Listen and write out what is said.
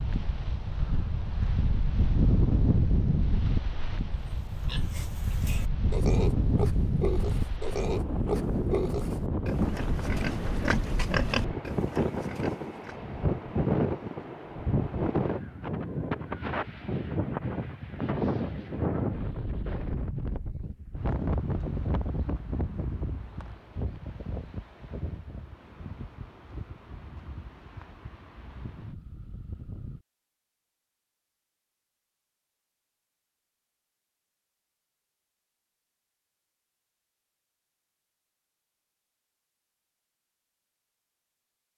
(no speech)